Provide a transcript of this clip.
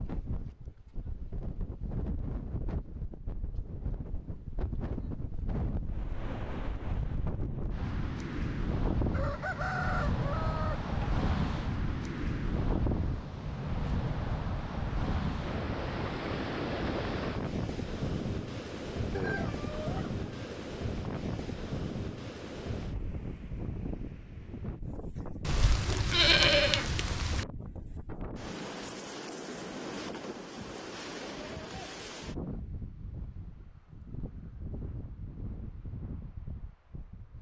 (no speech)